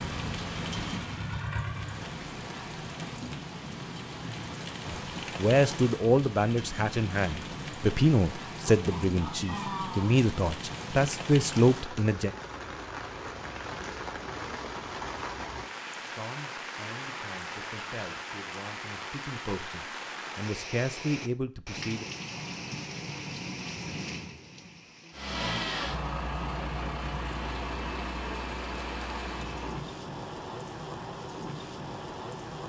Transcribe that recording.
Where stood all the bandits hat in hand? Peppino, said the brigand chief. Give me the torch. Passageway sloped in a jet. Tom found the time to compelled to advance on a pitching posting and was scarcely able to proceed.